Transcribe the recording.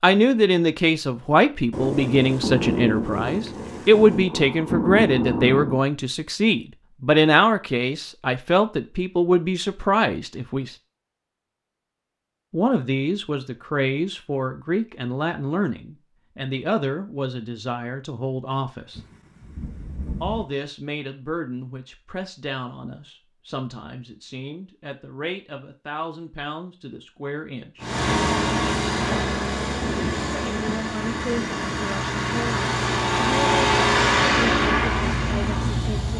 I knew that in the case of white people beginning such an enterprise, it would be taken for granted that they were going to succeed. But in our case, I felt that people would be surprised if we... One of these was the craze for Greek and Latin learning, and the other was a desire to hold office. All this made a burden which pressed down on us, sometimes it seemed, at the rate of 1,000 pounds to the square inch.